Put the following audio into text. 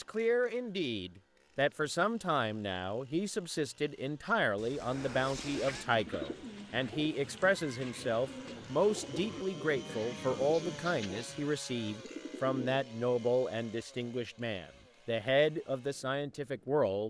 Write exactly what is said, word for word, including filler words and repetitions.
clear indeed that for some time now he subsisted entirely on the bounty of Tycho, and he expresses himself most deeply grateful for all the kindness he received from that noble and distinguished man, the head of the scientific world